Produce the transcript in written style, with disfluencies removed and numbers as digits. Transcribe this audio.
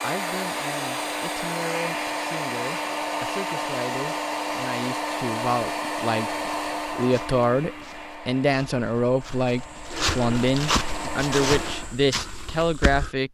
I've been an itinerant singer, a circus rider, and I used to vault like leotard and dance on a rope like Blondin, under which this telegraphic